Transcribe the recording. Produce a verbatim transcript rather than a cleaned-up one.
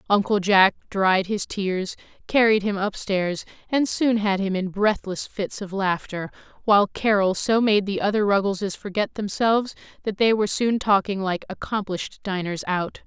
Uncle Jack dried his tears, carried him upstairs, and soon had him in breathless fits of laughter, while Carol so made the other Ruggleses forget themselves that they were soon talking like accomplished diners out.